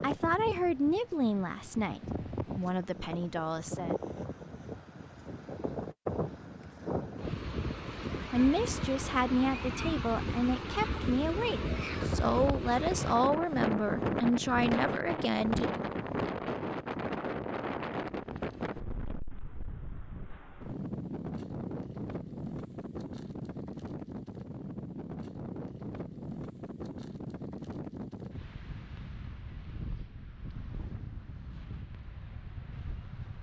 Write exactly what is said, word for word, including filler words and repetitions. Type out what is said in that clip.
"I thought I heard nibbling last night," one of the penny dolls said. "And Mistress had me at the table, and it kept me awake. So let us all remember, and try never again to..."